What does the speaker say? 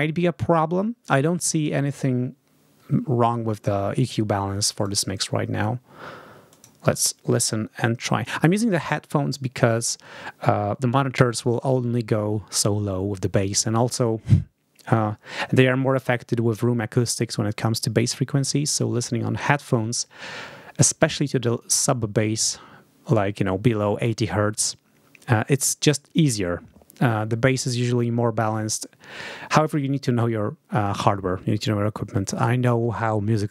might be a problem. I don't see anything wrong with the EQ balance for this mix right now. Let's listen and try. I'm using the headphones because the monitors will only go so low with the bass, and also they are more affected with room acoustics when it comes to bass frequencies. So listening on headphones, especially to the sub bass, like, you know, below 80 Hertz, it's just easier. The bass is usually more balanced. However, you need to know your hardware. You need to know your equipment. I know how music